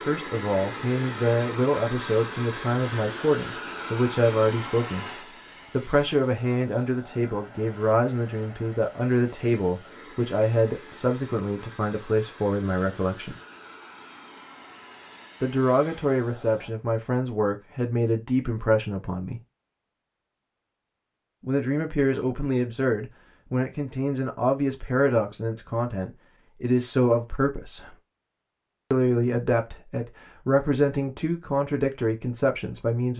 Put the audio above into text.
First of all, came the little episode from the time of my courting, of which I have already spoken. The pressure of a hand under the table gave rise in the dream to the under the table, which I had subsequently to find a place for in my recollection. The derogatory reception of my friend's work had made a deep impression upon me. When a dream appears openly absurd, when it contains an obvious paradox in its content, it is so of purpose. Particularly adept at representing two contradictory conceptions by means